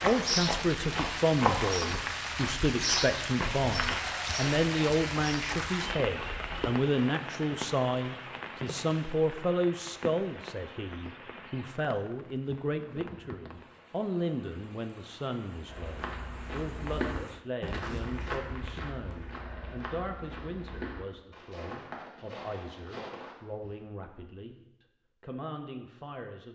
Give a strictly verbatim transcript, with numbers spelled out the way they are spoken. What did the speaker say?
Old Caspar took it from the boy, who stood expectant by, and then the old man shook his head, and with a natural sigh, "'Tis some poor fellow's skull," said he, "who fell in the great victory." On Linden, when the sun was low, all bloodless lay the untrodden snow, and dark as winter was the flow of Iser, rolling rapidly, commanding fires of